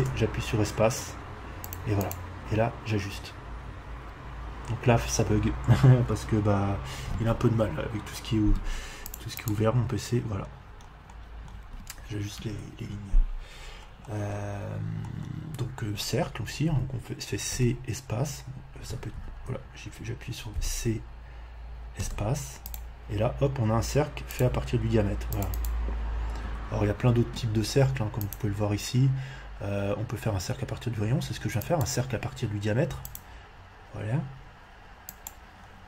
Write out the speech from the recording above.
j'appuie sur espace, et voilà. Et là, j'ajuste. Donc là, ça bug, parce que bah, il a un peu de mal avec tout ce qui est ouvert, mon PC, voilà. J'ajuste les lignes. Donc cercle aussi, on fait C espace, ça peut, voilà, j'appuie sur C espace, et là, hop, on a un cercle fait à partir du diamètre, voilà. Alors il y a plein d'autres types de cercles, hein, comme vous pouvez le voir ici. On peut faire un cercle à partir du rayon, c'est ce que je viens de faire, un cercle à partir du diamètre. Voilà.